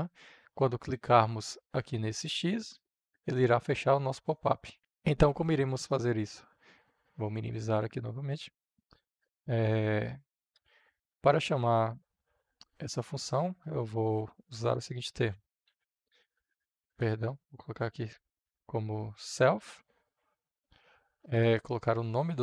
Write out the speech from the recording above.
Quando clicarmos aqui nesse X, ele irá fechar o nosso pop-up. Então, como iremos fazer isso? Vou minimizar aqui novamente. Para chamar essa função, eu vou usar o seguinte termo. Perdão, vou colocar aqui como self. Colocar o nome do